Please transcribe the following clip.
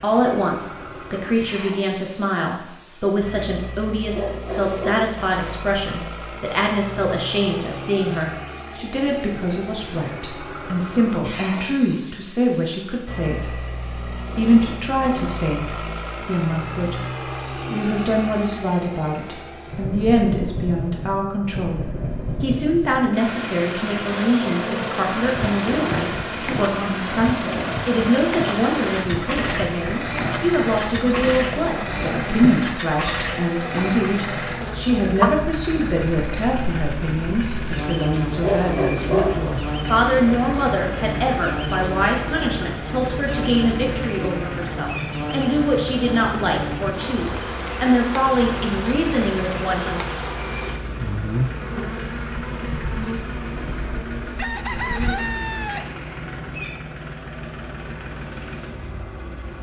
All at once, the creature began to smile, but with such an odious, self-satisfied expression that Agnes felt ashamed of seeing her. She did it because it was right, and simple and true to save where she could save. Even to try to save. You're not good. You have done what is right about it, and the end is beyond our control. He soon found it necessary to make arrangements with the carpenter and the wheelwright to work on his premises. It is no such wonder as you think, said Mary. You have lost a good deal of blood. Their opinions clashed, and indeed, she had never perceived that he had cared for her opinions, which belonged to her and Father nor mother had ever, by wise punishment, helped her to gain a victory over herself, and do what she did not like or choose, and their folly in reasoning with one another.